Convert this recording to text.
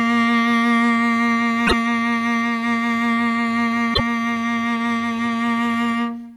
(no speech)